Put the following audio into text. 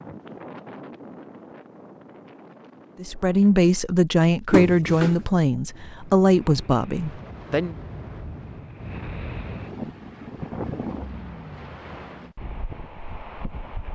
The spreading base of the giant crater joined the plains. A light was bobbing. Then